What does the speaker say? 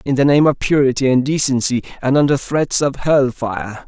in the name of purity and decency and under threats of hellfire.